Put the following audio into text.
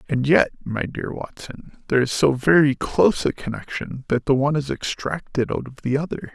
And yet, my dear Watson, there is so very close a connection that the one is extracted out of the other.